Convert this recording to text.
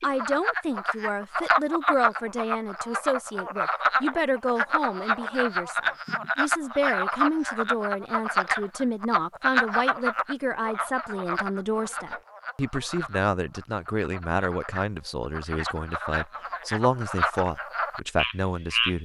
I don't think you are a fit little girl for Diana to associate with. You better go home and behave yourself. Mrs. Barry, coming to the door in answer to a timid knock, found a white-lipped, eager-eyed suppliant on the doorstep. He perceived now that it did not greatly matter what kind of soldiers he was going to fight, so long as they fought, which fact no one disputed.